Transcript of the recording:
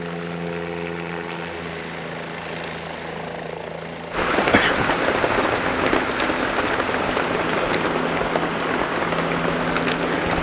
(no speech)